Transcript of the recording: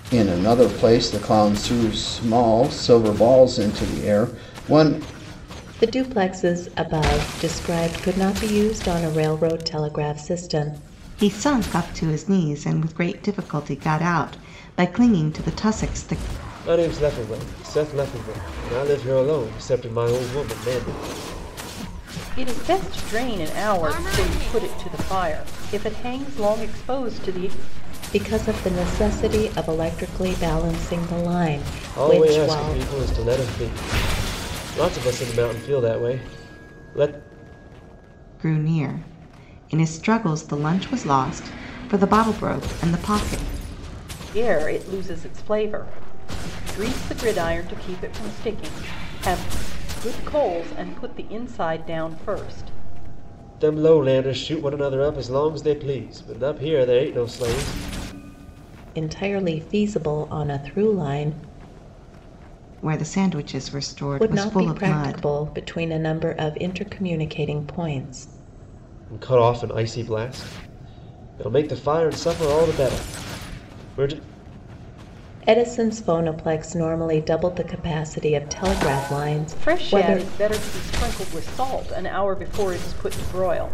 In another place, the clowns threw small silver balls into the air. The duplexes above described could not be used on a railroad telegraph system. He sunk up to his knees and with great difficulty got out by clinging to the tussocks. My name's Leffingwell, Seth Leffingwell, and I live here alone, except in my old woman, Mandy. It is best to drain an hour before you put it to the fire. If it hangs long exposed to the... Because of the necessity of electrically balancing the line, all we ask of people is to let us be. Lots of us in the mountain feel that way. Grew near. In his struggles, the lunch was lost, for the bottle broke and the pocket. Here, it loses its flavor. Grease the gridiron to keep it from sticking. Have good coals and put the inside down first. Them lowlanders shoot one another up as long as they please, but up here there ain't no slaves. Entirely feasible on a through line where the sandwiches were stored would not be practicable between a number of intercommunicating points. And cut off an icy blast. It'll make the fire and supper all the better. Edison's phonoplex normally doubled the capacity of telegraph lines. Fresh shad is better to be sprinkled with salt an hour before it is put to broil.